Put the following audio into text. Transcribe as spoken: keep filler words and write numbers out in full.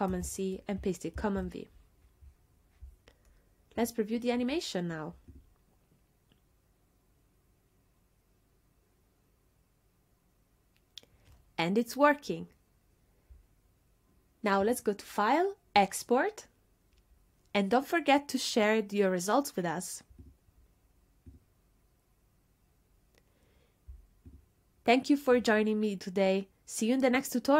Command C, and paste it, Command V. Let's preview the animation now. And it's working. Now let's go to File, Export, and don't forget to share your results with us. Thank you for joining me today. See you in the next tutorial.